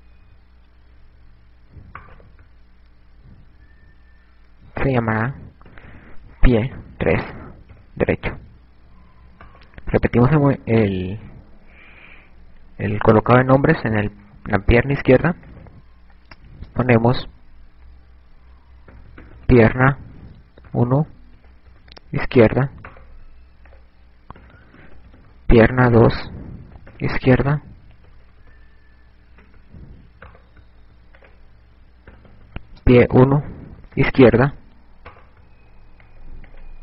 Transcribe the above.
Se llamará pie 3 derecho. Repetimos el colocado de nombres en la pierna izquierda. Ponemos pierna 1 izquierda, pierna 2 izquierda, pie 1 izquierda,